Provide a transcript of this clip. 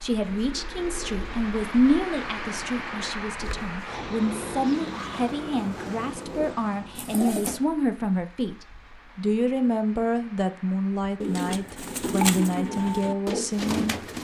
She had reached King Street and was nearly at the street where she was to turn when suddenly a heavy hand grasped her arm and nearly swung her from her feet. "Do you remember that moonlight night when the nightingale was singing?"